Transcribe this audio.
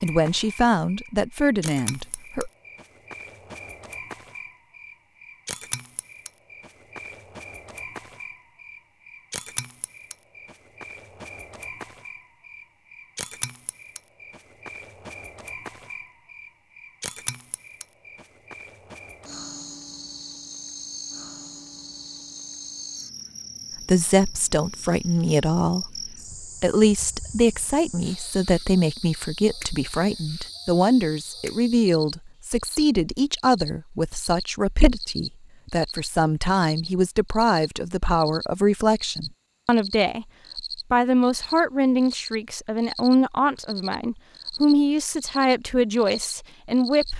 And when she found that Ferdinand, the Zepps don't frighten me at all. At least, they excite me so that they make me forget to be frightened. The wonders it revealed succeeded each other with such rapidity that for some time he was deprived of the power of reflection. On of day, by the most heart-rending shrieks of an own aunt of mine, whom he used to tie up to a joist and whip